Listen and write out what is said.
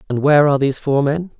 And where are these 4 men?